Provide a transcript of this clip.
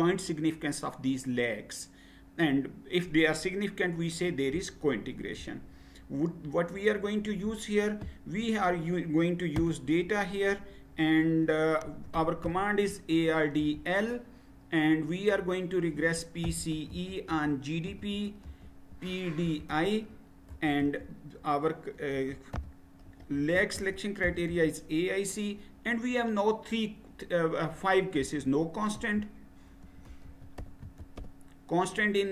joint significance of these legs, and if they are significant, we say there is cointegration. What we are going to use here, we are going to use data here, and our command is ARDL, and we are going to regress PCE on GDP, PDI, and our leg selection criteria is AIC, and we have now 5 cases: no constant in